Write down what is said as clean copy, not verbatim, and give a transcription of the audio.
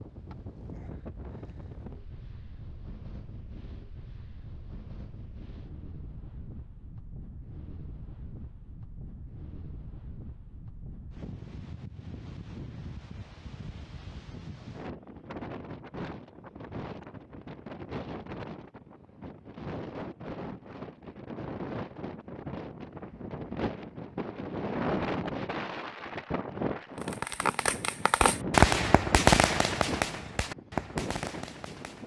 (no speech)